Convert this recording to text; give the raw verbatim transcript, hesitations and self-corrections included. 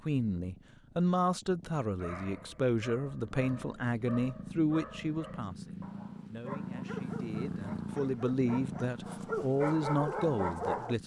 queenly, and mastered thoroughly the exposure of the painful agony through which she was passing, knowing as she did and fully believed that all is not gold that glitters.